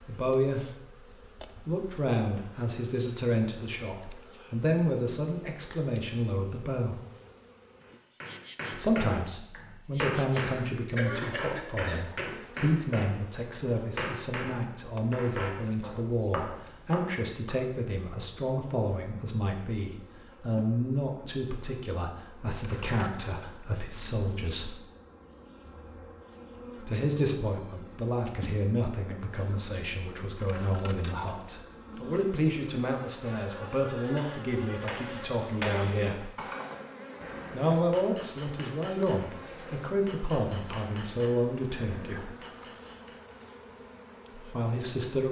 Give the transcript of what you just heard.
The bowyer looked round as his visitor entered the shop, and then with a sudden exclamation lowered the bow. Sometimes, when they found the country becoming too hot for them, these men would take service with some knight or noble going into the war, anxious to take with him as strong a following as might be, and not too particular as to the character of his soldiers. To his disappointment, the lad could hear nothing of the conversation which was going on within the hut. "But would it please you to mount the stairs, for Bertha will not forgive me if I keep you talking down here." "Now, my lords, let us ride on. I crave your pardon for having so long detained you." While his sister